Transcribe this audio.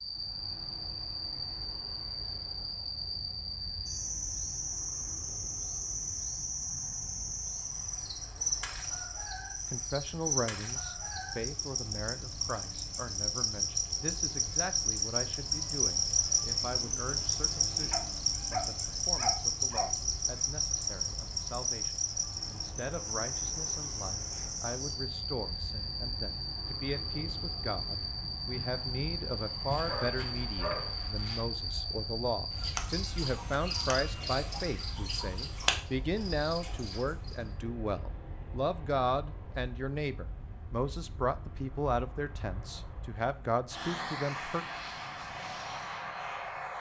Confessional writings, faith, or the merit of Christ are never mentioned. This is exactly what I should be doing if I would urge circumcision and the performance of the law as necessary unto salvation. Instead of righteousness and life, I would restore sin and death. To be at peace with God, we have need of a far better mediator than Moses or the law. Since you have found Christ by faith, we say, begin now to work and do well. Love God and your neighbor. Moses brought the people out of their tents to have God speak to them